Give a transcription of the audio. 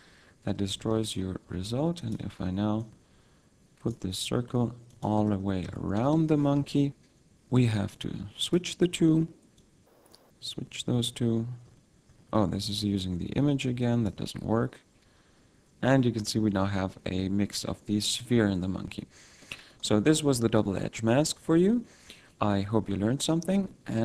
that destroys your result. And if I now put this circle all the way around the monkey, we have to switch the two, switch those two. Oh, this is using the image again, that doesn't work. And you can see we now have a mix of the sphere and the monkey. So this was the double edge mask for you. I hope you learned something. And